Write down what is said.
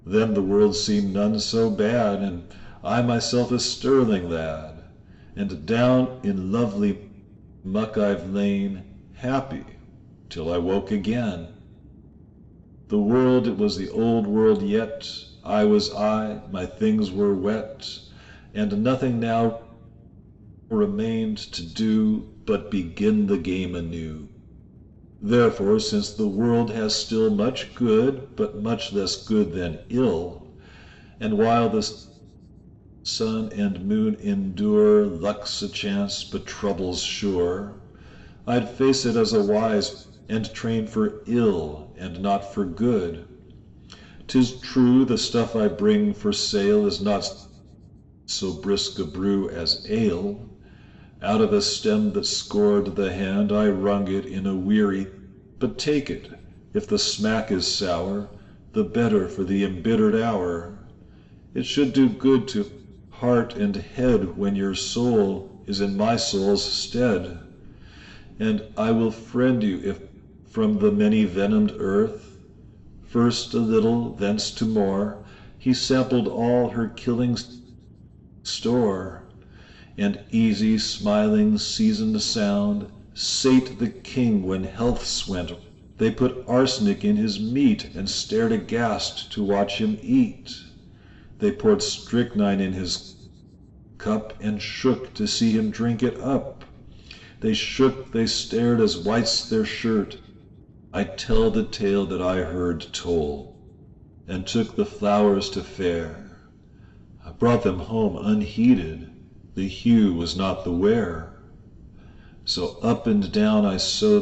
Then the world seemed none so bad, and I myself a sterling lad, and down in lovely muck I've lain, happy till I woke again. The world, it was the old world yet, I was I, my things were wet, and nothing now remained to do but begin the game anew. Therefore, since the world has still much good, but much less good than ill, and while the sun and moon endure, luck's a chance, but trouble's sure, I'd face it as a wise and train for ill and not for good. 'Tis true the stuff I bring for sale is not so brisk a brew as ale. Out of a stem that scored the hand I wrung it in a weary, but take it, if the smack is sour, the better for the embittered hour. It should do good to heart and head when your soul is in my soul's stead. And I will friend you if from the many-venomed earth, first a little, thence to more, he sampled all her killing store, and easy, smiling, seasoned sound sate the king when healths went. They put arsenic in his meat and stared aghast to watch him eat. They poured strychnine in his cup and shook to see him drink it up. They shook, they stared as white's their shirt. I tell the tale that I heard told, and took the flowers to fair. I brought them home unheeded, the hue was not the wear. So up and down I sowed